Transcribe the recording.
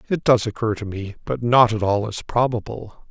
It does occur to me, but not at all as probable.